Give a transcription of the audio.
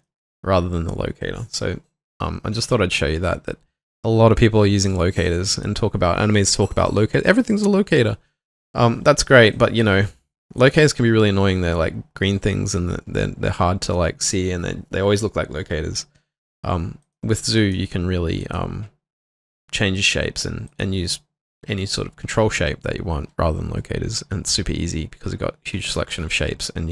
rather than the locator. So I just thought I'd show you that a lot of people are using locators and animators talk about locator. Everything's a locator. That's great, but you know, locators can be really annoying. They're like green things and they're hard to like see, and they always look like locators. With Zoo, you can really change your shapes and use any sort of control shape that you want rather than locators, and it's super easy because you've got a huge selection of shapes and